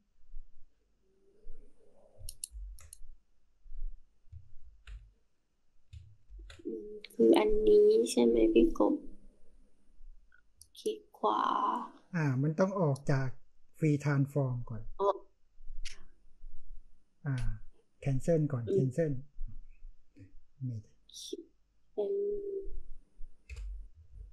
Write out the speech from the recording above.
คืออันนี้ใช่ไหมพี่กบคลิกขวามันต้องออกจากฟรีทรานส์ฟอร์มก่อนแคนเซิลก่อนแคนเซิล